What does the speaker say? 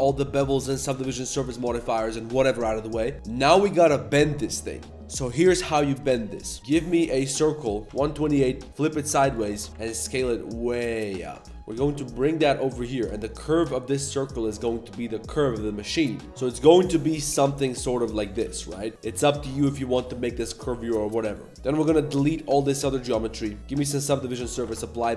all the bevels and subdivision surface modifiers and whatever out of the way. Now we gotta bend this thing. So here's how you bend this. Give me a circle, 128, flip it sideways, and scale it way up. We're going to bring that over here, and the curve of this circle is going to be the curve of the machine. So it's going to be something sort of like this, right? It's up to you if you want to make this curvier or whatever. Then we're going to delete all this other geometry. Give me some subdivision surface, apply